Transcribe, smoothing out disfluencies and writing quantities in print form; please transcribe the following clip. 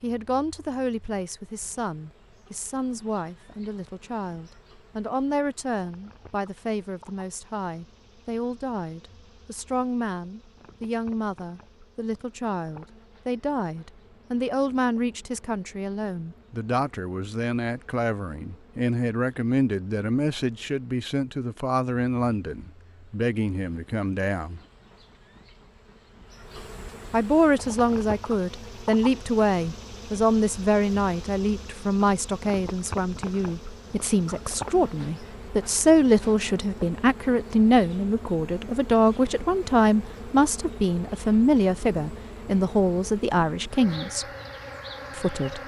He had gone to the holy place with his son, his son's wife, and a little child, and on their return, by the favour of the Most High, they all died. The strong man, the young mother, the little child, they died, and the old man reached his country alone. The doctor was then at Clavering, and had recommended that a message should be sent to the father in London, begging him to come down. I bore it as long as I could, then leaped away, as on this very night I leaped from my stockade and swam to you. It seems extraordinary that so little should have been accurately known and recorded of a dog which at one time must have been a familiar figure in the halls of the Irish kings. Footed.